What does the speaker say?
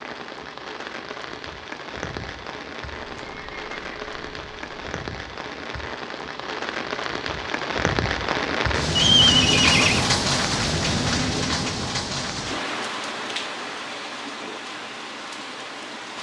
(no speech)